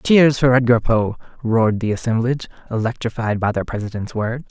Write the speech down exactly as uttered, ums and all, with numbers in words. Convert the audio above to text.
"Cheers for Edgar Poe!" roared the assemblage, electrified by their president's words.